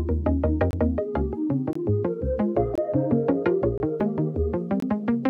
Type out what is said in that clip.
(no speech)